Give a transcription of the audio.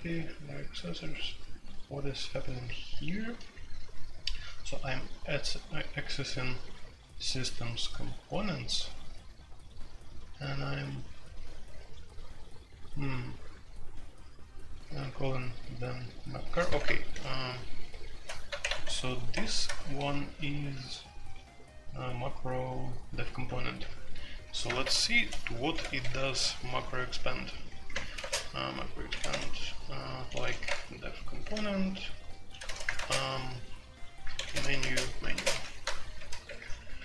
Okay, like so there's what is happening here. So I'm accessing systems components, and I'm calling them map car. Okay, so this one is macro dev component. So let's see what it does macro expand. Macro expand like dev component, menu.